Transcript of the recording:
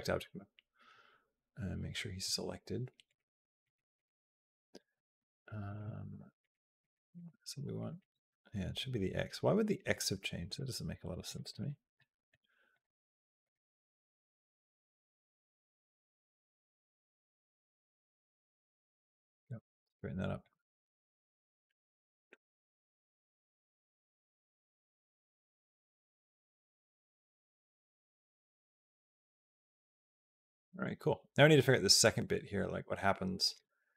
object mode. Make sure he's selected. So we want, yeah, it should be the X. Why would the X have changed? That doesn't make a lot of sense to me. Yep, straighten that up. All right, cool. Now we need to figure out the second bit here, like what happens